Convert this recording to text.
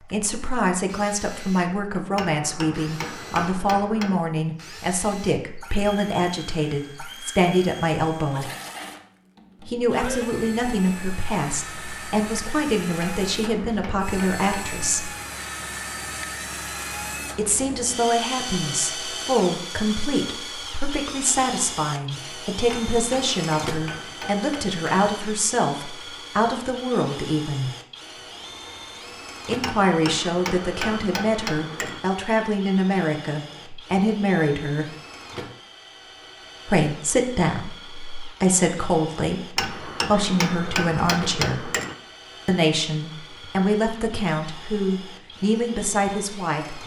In surprise, I glanced up from my work of romance weaving on the following morning and saw Dick, pale and agitated, standing at my elbow. He knew absolutely nothing of her past and was quite ignorant that she had been a popular actress. It seemed as though a happiness, full, complete, perfectly satisfying, had taken possession of her and lifted her out of herself, out of the world even. Inquiry showed that the Count had met her while traveling in America and had married her. "Pray, sit down," I said coldly, motioning her to an armchair. The nation, and we left the Count, who, kneeling beside his wife,